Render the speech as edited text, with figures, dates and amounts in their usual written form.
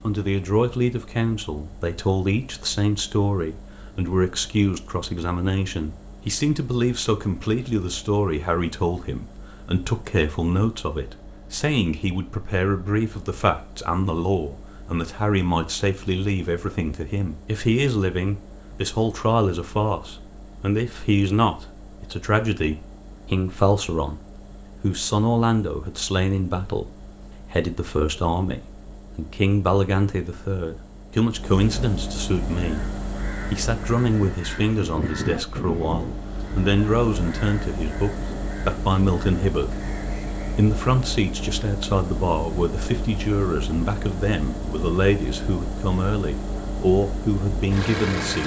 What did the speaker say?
Under the adroit lead of counsel they told each the same story, and were excused cross-examination. He seemed to believe so completely the story Harry told him, and took careful notes of it, saying he would prepare a brief of the facts and the law, and that Harry might safely leave everything to him. "If he is living, this whole trial is a farce, and if he is not, it's a tragedy." King Falseron, whose son Orlando had slain in battle, headed the first army, and King Ballagante III. Too much coincidence to suit me. He sat drumming with his fingers on his desk for a while, and then rose and turned to his books. Back by Milton Hibbert. In the front seats just outside the bar were the 50 jurors, and back of them were the ladies who had come early, or who had been given the seat